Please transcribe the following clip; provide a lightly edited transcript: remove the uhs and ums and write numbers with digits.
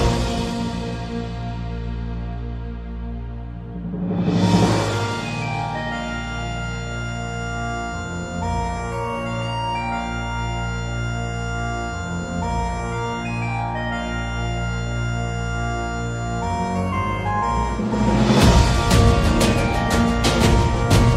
(no speech)